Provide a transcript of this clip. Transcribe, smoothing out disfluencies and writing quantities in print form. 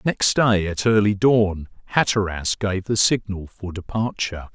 Next day at early dawn, Hatteras gave the signal for departure.